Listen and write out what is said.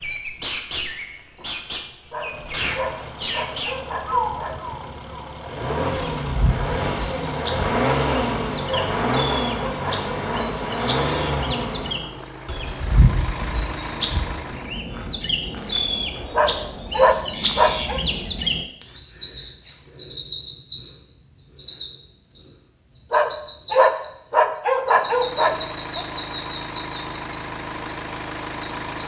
(no speech)